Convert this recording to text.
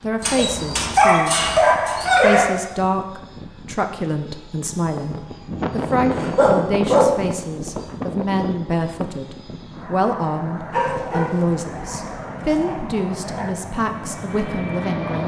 There are faces, too. Faces dark, truculent, and smiling. The frightful, audacious faces of men barefooted, well-armed, and noiseless. Finn produced Miss Pax Wickham Lavengro